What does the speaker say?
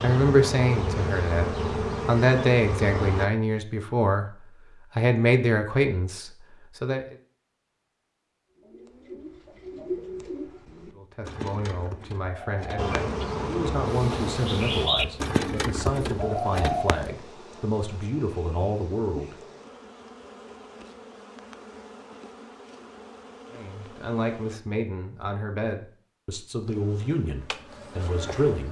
I remember saying to her that on that day, exactly 9 years before, I had made their acquaintance, so that testimonial to my friend Edward. He was not one to sentimentalize, but the science-identifying flag, the most beautiful in all the world. Unlike Miss Maiden on her bed, of the old Union, and was drilling